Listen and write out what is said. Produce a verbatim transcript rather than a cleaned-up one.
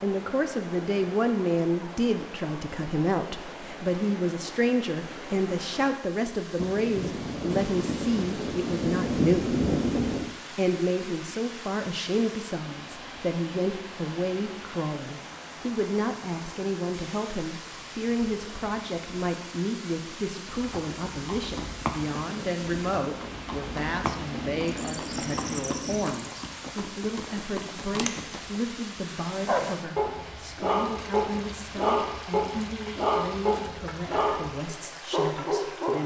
In the course of the day, one man did try to cut him out, but he was a stranger, and the shout the rest of them raised let him see it was not Billy, and made him so far ashamed besides that he went away crawling. He would not ask anyone to help him, fearing his project might meet with disapproval and opposition. Beyond and remote were vast and vague architectural forms. With little effort, Brace lifted the barred cover, scrambled out in the sky, and evenly arranged correct the west's shadows.